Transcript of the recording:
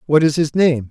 What is his name?